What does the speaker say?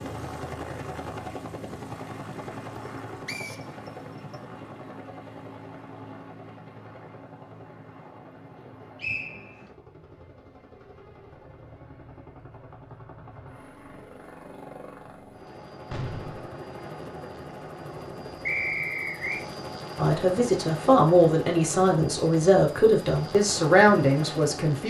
Her visitor far more than any silence or reserve could have done. His surroundings was confused.